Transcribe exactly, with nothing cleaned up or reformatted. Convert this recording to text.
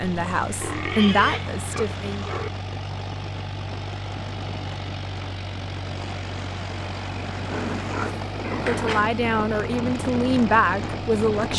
in the house. And that is stiffening. Or to lie down or even to lean back was a luxury.